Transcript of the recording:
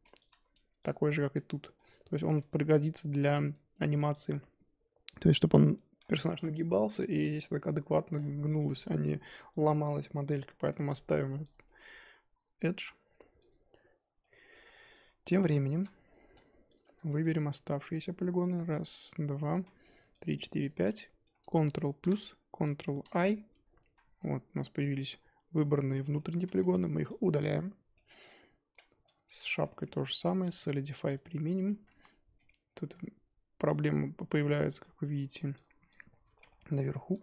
Такой же, как и тут. То есть он пригодится для анимации. То есть, чтобы персонаж нагибался и здесь так адекватно гнулась, а не ломалась моделька. Поэтому оставим Edge. Тем временем выберем оставшиеся полигоны. 1, 2, 3, 4, 5. Ctrl+, Ctrl-I. Вот у нас появились выбранные внутренние полигоны. Мы их удаляем. С шапкой то же самое. Solidify применим. Тут проблема появляется, как вы видите, наверху.